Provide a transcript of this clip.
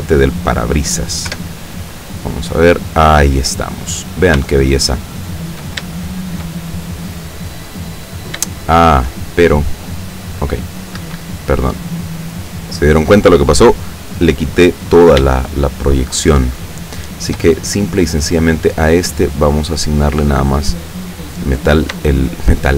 del parabrisas. Vamos a ver, ahí estamos. Vean qué belleza. Ah, pero ok, perdón. ¿Se dieron cuenta lo que pasó? Le quité toda la proyección. Así que simple y sencillamente a este vamos a asignarle nada más